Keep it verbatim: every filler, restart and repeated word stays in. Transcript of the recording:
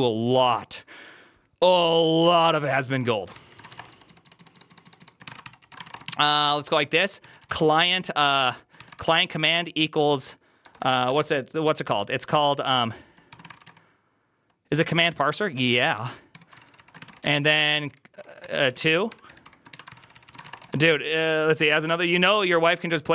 A lot. A lot of it has been gold. Uh, let's go like this. Client, uh, client command equals, uh, what's it, what's it called? It's called, um, is it command parser? Yeah. And then, uh, two. Dude, uh, let's see, as another, you know your wife can just play